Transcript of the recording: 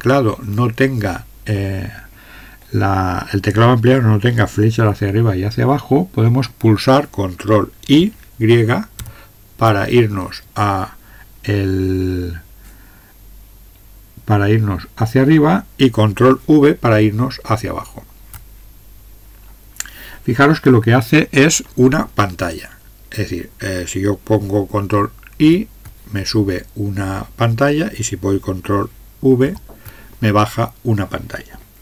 teclado no tenga el teclado ampliado no tenga flechas hacia arriba y hacia abajo, podemos pulsar control y para irnos hacia arriba y control V para irnos hacia abajo. Fijaros que lo que hace es una pantalla, es decir, si yo pongo control I me sube una pantalla y si voy control V me baja una pantalla.